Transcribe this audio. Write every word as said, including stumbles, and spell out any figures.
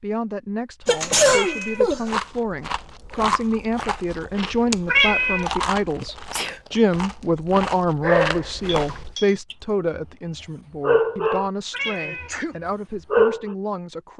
Beyond that next hall, there should be the tunnel flooring, crossing the amphitheater and joining the platform of the idols. Jim, with one arm around Lucille, faced Toda at the instrument board. He'd gone astray, and out of his bursting lungs a cry